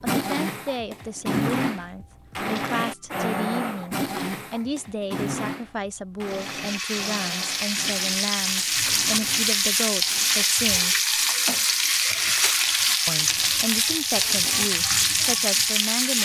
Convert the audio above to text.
On the 10th day of the same lunar month, they fast till the evening, and this day they sacrifice a bull and 2 rams and 7 lambs, and a kid of the goat for sins, and disinfectant use, such as for manganese.